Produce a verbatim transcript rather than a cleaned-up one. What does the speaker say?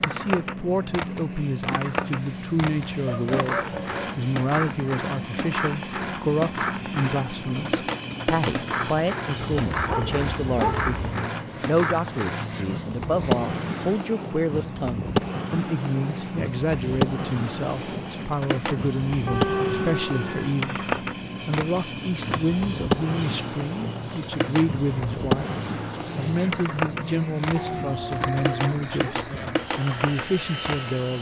The sea had thwarted opened his eyes to the true nature of the world. His morality was artificial, corrupt, and blasphemous. Patty, quiet and coolness can change the law frequently. No doctorate, please, and above all, hold your queer-lipped tongue. From ignorance, he exaggerated to himself its power for good and evil, especially for evil. And the rough east winds of the new spring, which agreed with his wife, augmented his general mistrust of men's motives and of the efficiency of their